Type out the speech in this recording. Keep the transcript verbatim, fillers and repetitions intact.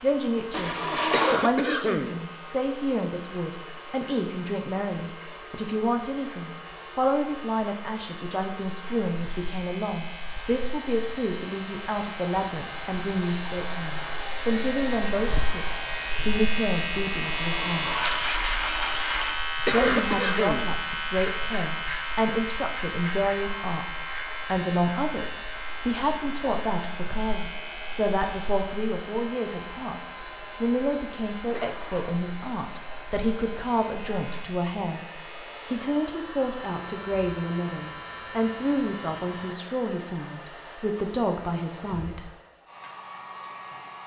Go to Nutriency. But my little children, stay here in this wood, and eat and drink merrily. But if you want anything, follow this line of ashes which I have been strewing as we came along. This will be a clue to lead you out of the labyrinth and bring you straight home." Then giving them both a kiss, he returned weeping to his house. Then he had him brought up with great care, and instructed in various arts, and among others he had him taught that of the carver, so that before three or four years had passed, the miller became so expert in his art that he could carve a joint to a hair. He turned his horse out to graze in a meadow, and threw himself on some straw he found, with the dog by his side.